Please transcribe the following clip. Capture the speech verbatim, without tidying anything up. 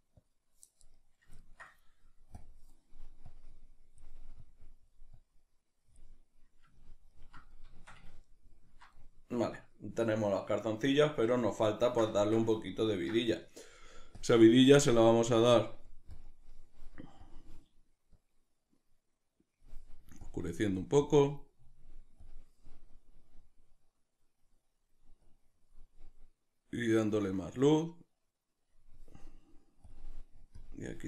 Vale, tenemos los cartoncillos, pero nos falta pues darle un poquito de vidilla. Esa vidilla se la vamos a dar oscureciendo un poco. Y dándole más luz. Y aquí